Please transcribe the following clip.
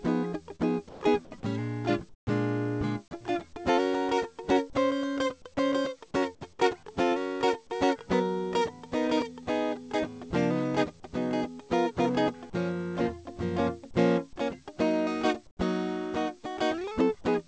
(no speech)